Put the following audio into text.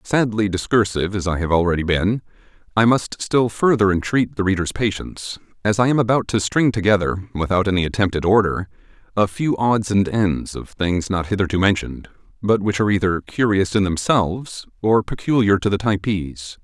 Sadly discursive as I have already been, I must still further entreat the reader's patience, as I am about to string together, without any attempted order, a few odds and ends of things not hitherto mentioned, but which are either curious in themselves or peculiar to the typees.